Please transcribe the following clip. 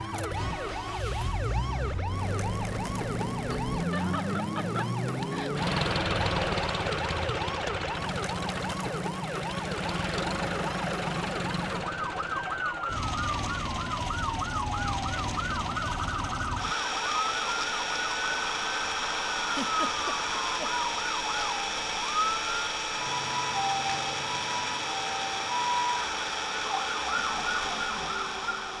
(no speech)